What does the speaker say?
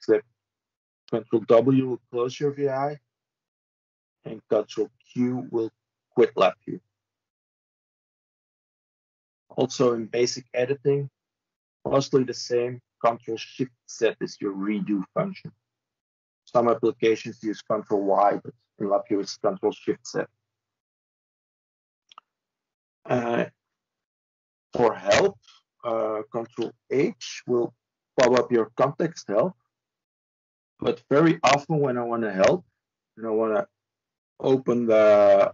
click Ctrl W will close your VI, and Ctrl Q will quick lap you. Also in basic editing, mostly the same, Ctrl Shift Z is your redo function. Some applications use Ctrl Y, but in LabVIEW it's Ctrl Shift Z. For help, Ctrl H will pop up your context help. But very often when I want to help and I want to open the